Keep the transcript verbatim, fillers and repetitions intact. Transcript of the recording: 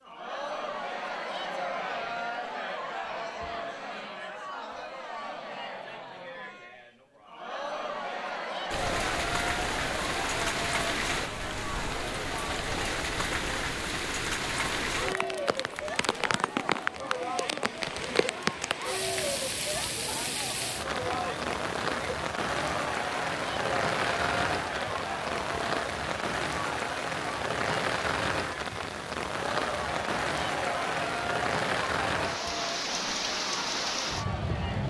(no speech)